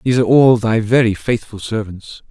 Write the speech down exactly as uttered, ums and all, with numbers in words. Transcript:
These are all thy very faithful servants.